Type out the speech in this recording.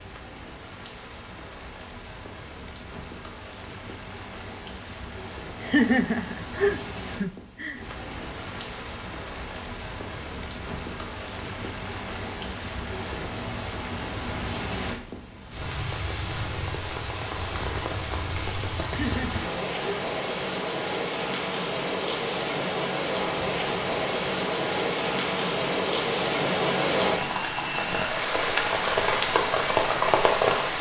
(no speech)